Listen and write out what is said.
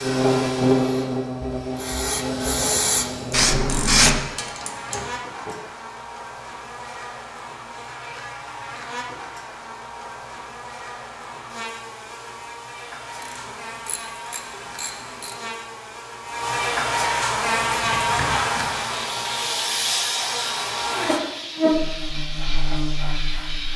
(no speech)